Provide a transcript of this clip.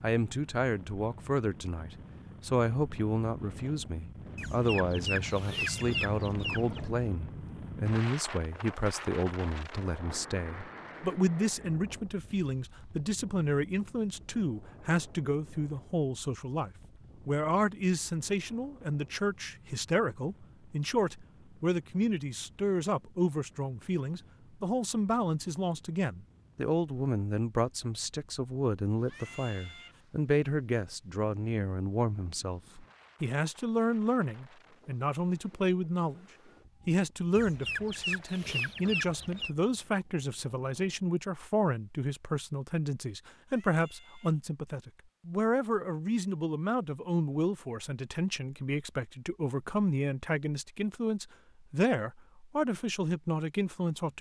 I am too tired to walk further tonight, so I hope you will not refuse me. Otherwise, I shall have to sleep out on the cold plain." And in this way, he pressed the old woman to let him stay. But with this enrichment of feelings, the disciplinary influence, too, has to go through the whole social life. Where art is sensational and the church hysterical, in short, where the community stirs up over-strong feelings, the wholesome balance is lost again. The old woman then brought some sticks of wood and lit the fire, and bade her guest draw near and warm himself. He has to learn learning, and not only to play with knowledge. He has to learn to force his attention in adjustment to those factors of civilization which are foreign to his personal tendencies, and perhaps unsympathetic. Wherever a reasonable amount of own will force and attention can be expected to overcome the antagonistic influence, there artificial hypnotic influence ought to